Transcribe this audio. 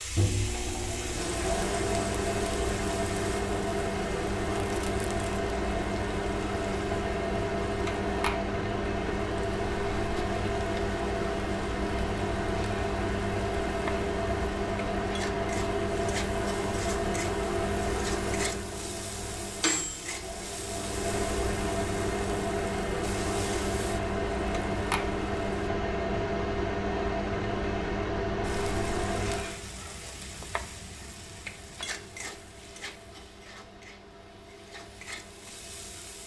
(no speech)